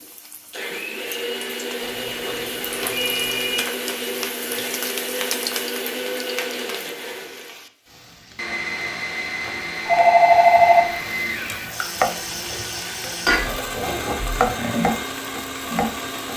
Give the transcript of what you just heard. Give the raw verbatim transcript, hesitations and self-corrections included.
(no speech)